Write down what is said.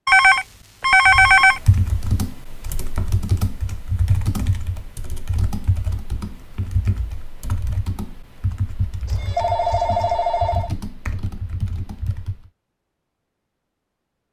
(no speech)